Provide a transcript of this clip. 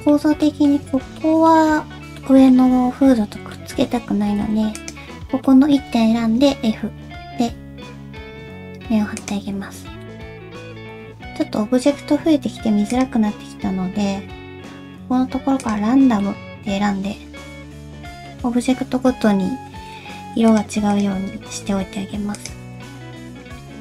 構造的にここは上のフードとくっつけたくないので、ここの1点選んで F で目を貼ってあげます。ちょっとオブジェクト増えてきて見づらくなってきたので、ここのところからランダムで選んで、オブジェクトごとに色が違うようにしておいてあげます。